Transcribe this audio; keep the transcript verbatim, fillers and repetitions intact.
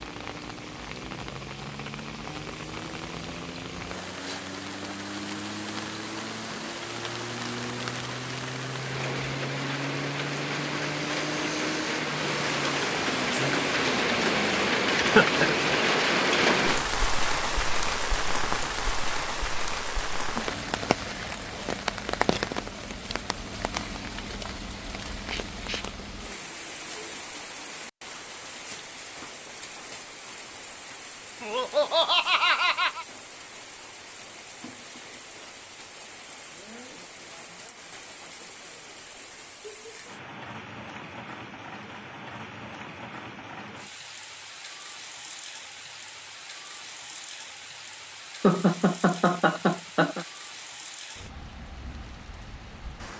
(no speech)